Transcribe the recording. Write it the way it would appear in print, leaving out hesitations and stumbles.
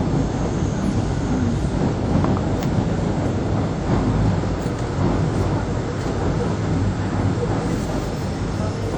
(no speech)